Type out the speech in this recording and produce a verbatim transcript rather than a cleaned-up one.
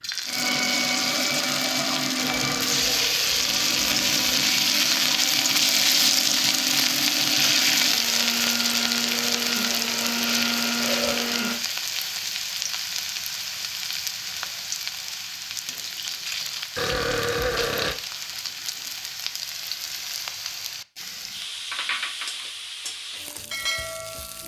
(no speech)